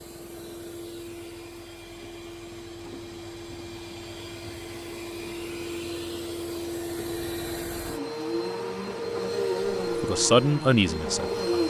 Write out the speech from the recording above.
With a sudden uneasiness at